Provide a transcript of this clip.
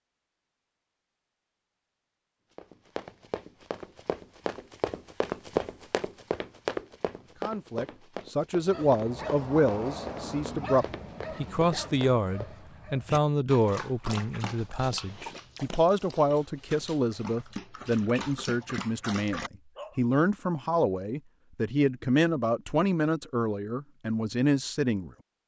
Conflict, such as it was, of wills, ceased abruptly. He crossed the yard, and found the door opening into the passage. He paused a while to kiss Elizabeth, then went in search of Mr. Manley. He learned from Holloway that he had come in about 20 minutes earlier, and was in his sitting room.